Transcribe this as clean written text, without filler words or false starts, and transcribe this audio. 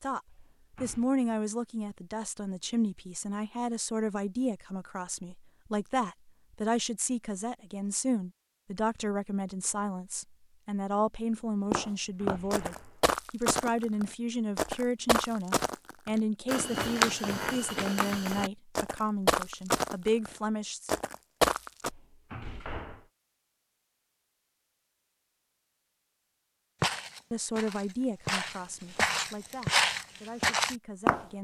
Stop. This morning I was looking at the dust on the chimney piece and I had a sort of idea come across me, like that I should see Cosette again soon. The doctor recommended silence, and that all painful emotions should be avoided. He prescribed an infusion of pure cinchona, and in case the fever should increase again during the night, a calming potion, a big Flemish a sort of idea come across me, like that I should see Cosette again.